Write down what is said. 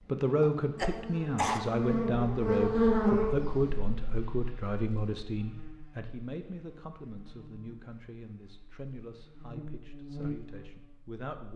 But the rogue had picked me out as I went down the road from Oakwood onto Oakwood, driving Modestine, and he made me the compliments of the new country in this tremulous, high-pitched salutation. Without